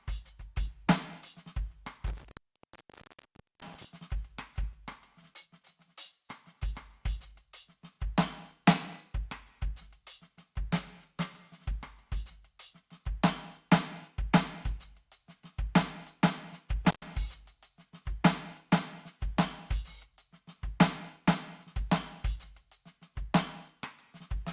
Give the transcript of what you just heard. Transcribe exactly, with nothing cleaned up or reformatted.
(no speech)